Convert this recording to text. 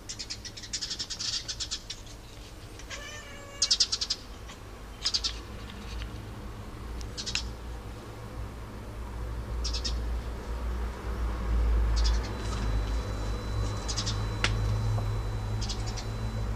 (no speech)